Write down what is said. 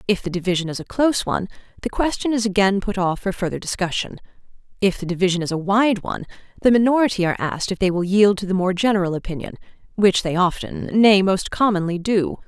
If the division is a close one, the question is again put off for further discussion. If the division is a wide one, the minority are asked if they will yield to the more general opinion, which they often, nay, most commonly do.